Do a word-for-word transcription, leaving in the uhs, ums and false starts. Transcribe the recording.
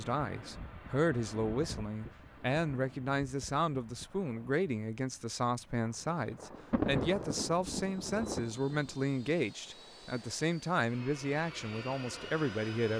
eyes, heard his low whistling, and recognized the sound of the spoon grating against the saucepan's sides, and yet the self-same senses were mentally engaged, at the same time in busy action with almost everybody he had ever